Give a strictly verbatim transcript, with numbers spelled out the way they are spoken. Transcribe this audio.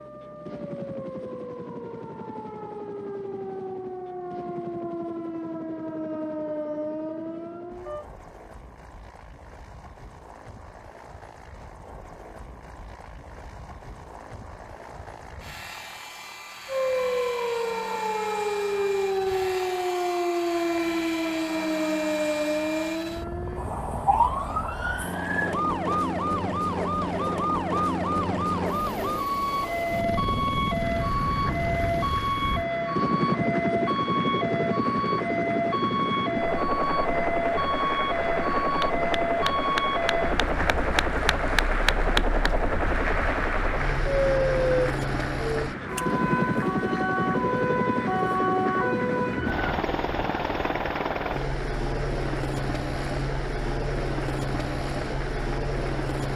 (no speech)